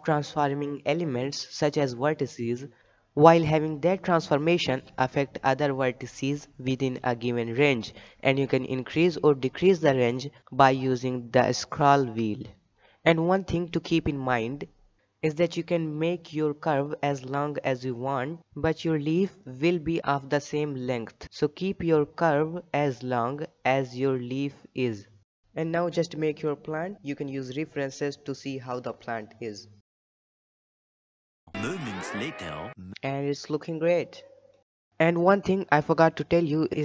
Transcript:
transforming elements such as vertices, while having that transformation affect other vertices within a given range, and you can increase or decrease the range by using the scroll wheel. And one thing to keep in mind is that you can make your curve as long as you want, but your leaf will be of the same length. So keep your curve as long as your leaf is. And now just make your plant. You can use references to see how the plant is. Moments later. And it's looking great. And one thing I forgot to tell you is